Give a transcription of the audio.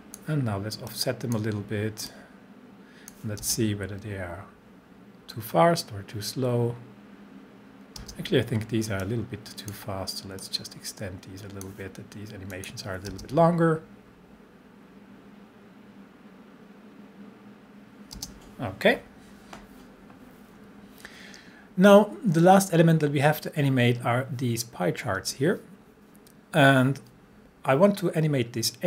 And now let's offset them a little bit. Let's see whether they are too fast or too slow. Actually, I think these are a little bit too fast, so let's just extend these a little bit, that these animations are a little bit longer. Okay. Now, the last element that we have to animate are these pie charts here. And I want to animate this